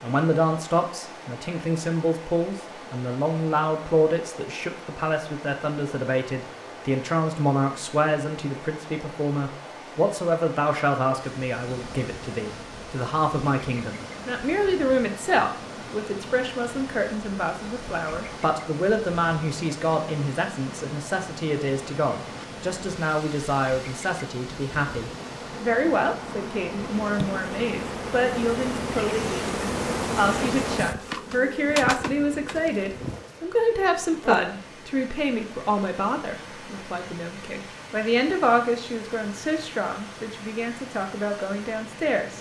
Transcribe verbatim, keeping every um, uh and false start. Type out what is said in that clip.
And when the dance stops, and the tinkling cymbals pause, and the long loud plaudits that shook the palace with their thunders had abated, the entranced monarch swears unto the princely performer, "Whatsoever thou shalt ask of me, I will give it to thee, to the half of my kingdom." Not merely the room itself, with its fresh muslin curtains and vases of flowers, but the will of the man who sees God in his essence, of necessity it is to God, just as now we desire of necessity to be happy. "Very well," said Katy, more and more amazed, but yielding to Chloe's eagerness. Elsie would shut. Her curiosity was excited. "I'm going to have some fun, to repay me for all my bother," replied the gnome king. By the end of August she was growing so strong that she began to talk about going downstairs.